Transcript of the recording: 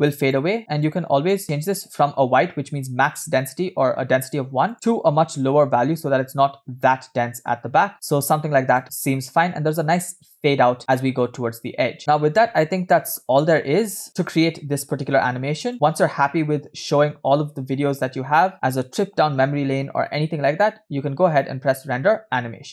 will fade away, and you can always change this from a white, which means max density or a density of 1, to a much lower value so that it's not that dense at the back. So something like that seems fine, and there's a nice fade out as we go towards the edge. Now with that, I think that's all there is to create this particular animation. Once you're happy with showing all of the videos that you have as a trip down memory lane or anything like that, you can go ahead and press render animation.